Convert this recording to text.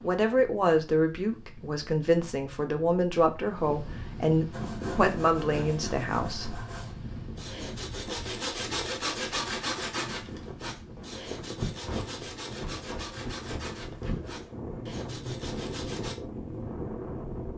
Whatever it was, the rebuke was convincing, for the woman dropped her hoe and went mumbling into the house.